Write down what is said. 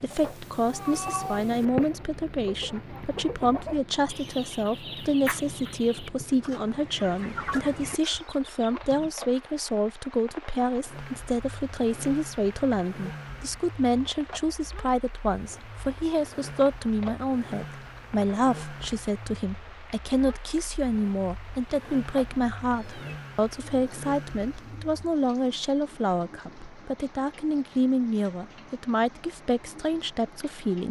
The fact caused Mrs. Weiner a moment's perturbation, but she promptly adjusted herself to the necessity of proceeding on her journey, and her decision confirmed Darrow's vague resolve to go to Paris instead of retracing his way to London. "This good man shall choose his bride at once, for he has restored to me my own head." "My love," she said to him, "I cannot kiss you any more, and that will break my heart." Out of her excitement, it was no longer a shallow flower cup, but a darkening gleaming mirror that might give back strange depths of feeling.